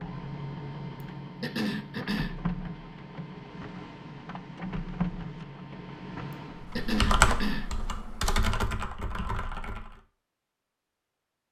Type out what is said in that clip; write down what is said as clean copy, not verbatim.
(no speech)